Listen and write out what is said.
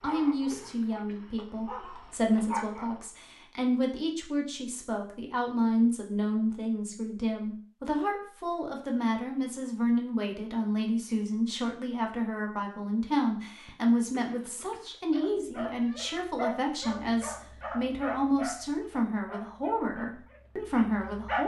"I am used to young people," said Mrs. Wilcox, and with each word she spoke the outlines of known things grew dim. With a heart full of the matter, Mrs. Vernon waited on Lady Susan shortly after her arrival in town, and was met with such an easy and cheerful affection as made her almost turn from her with horror.